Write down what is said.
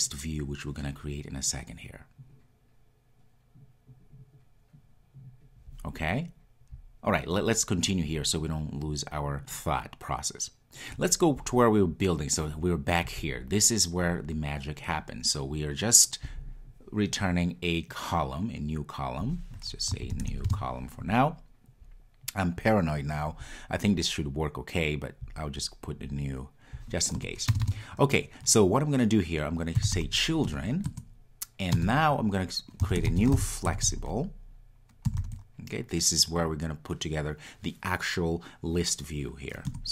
view, which we're going to create in a second here. Okay? All right, let's continue here so we don't lose our thought process. Let's go to where we were building. So we're back here. This is where the magic happens. So we are just returning a column, a new column. Let's just say new column for now. I'm paranoid now. I think this should work okay, but I'll just put a new just in case. Okay, so what I'm going to do here, I'm going to say children, and now I'm going to create a new flexible. Okay, this is where we're going to put together the actual list view here.